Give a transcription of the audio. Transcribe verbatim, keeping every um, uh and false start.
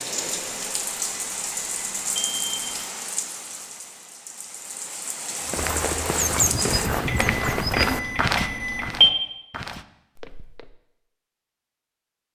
(no speech)